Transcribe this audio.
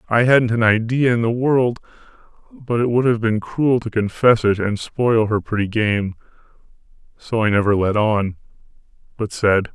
I hadn't an idea in the world, but it would have been cruel to confess it and spoil her pretty game. So I never let on, but said,